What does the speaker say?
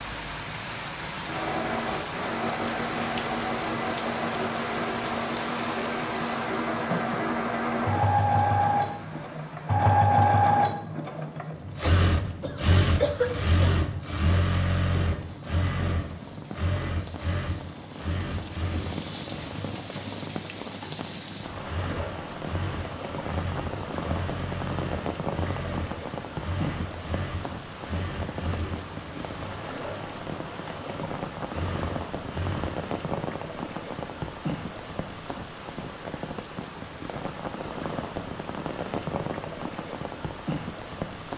(no speech)